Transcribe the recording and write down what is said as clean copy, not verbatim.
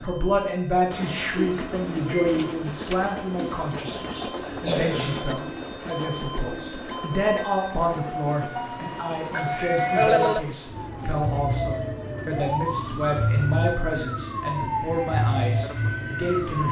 For blood, and Batsy shrieked from the joy and slammed through my consciousness. And then she fell, as I supposed, dead upon the floor, and I, in scarcely better case, fell also, for that Mrs. Webb, in my presence and before my eyes, gave to her